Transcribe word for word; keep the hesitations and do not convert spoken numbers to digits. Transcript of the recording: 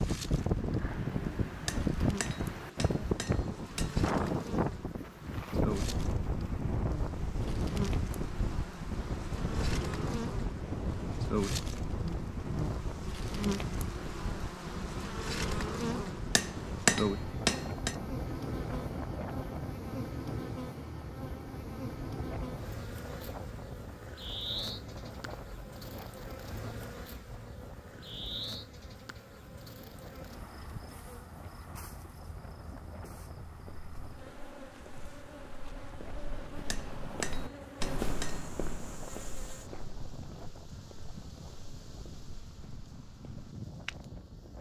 Slowly. Slowly.